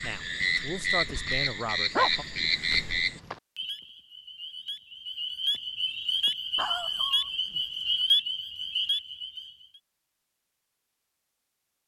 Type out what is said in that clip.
Now, we'll start this band of robbers.